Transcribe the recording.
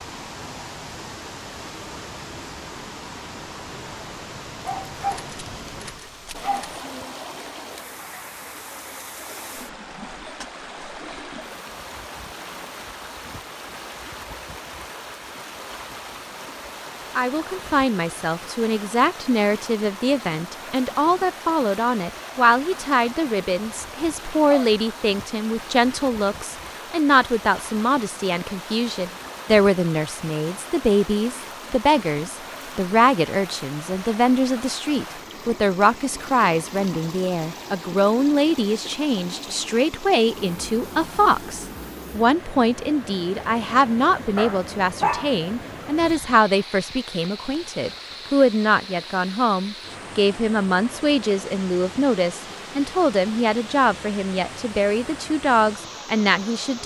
I will confine myself to an exact narrative of the event and all that followed on it. While he tied the ribbons, his poor lady thanked him with gentle looks, and not without some modesty and confusion. There were the nursemaids, the babies, the beggars, the ragged urchins, and the vendors of the street, with their raucous cries rending the air. A grown lady is changed straightway into a fox. One point, indeed, I have not been able to ascertain, and that is how they first became acquainted. Who had not yet gone home, gave him a month's wages in lieu of notice, and told him he had a job for him yet to bury the 2 dogs, and that he should